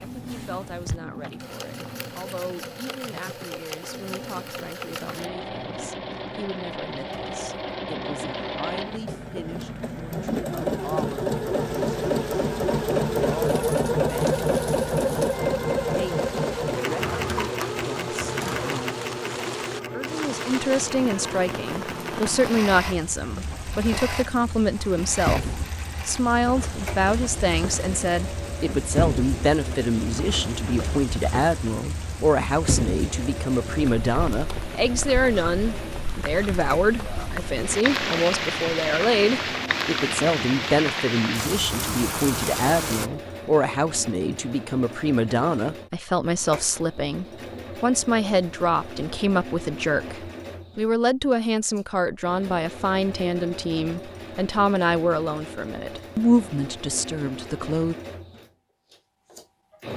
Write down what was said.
empathy felt I was not ready for it, although even in after years, when we talked frankly about many things, he would never admit this. It was a highly finished portrait of Oliver. Irving was interesting and striking, though certainly not handsome, but he took the compliment to himself, smiled, bowed his thanks, and said, "It would seldom benefit a musician to be appointed admiral, or a housemaid to become a prima donna." Eggs there are none. They are devoured, I fancy, almost before they are laid. It would seldom benefit a musician to be appointed admiral, or a housemaid to become a prima donna. I felt myself slipping. Once my head dropped and came up with a jerk. We were led to a handsome cart drawn by a fine tandem team, and Tom and I were alone for a minute. Movement disturbed the clothes.